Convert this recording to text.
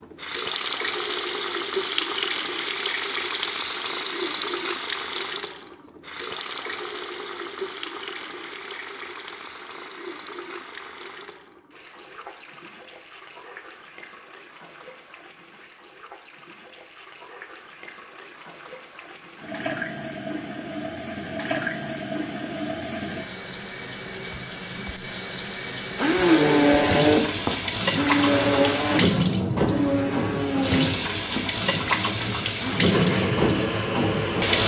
(no speech)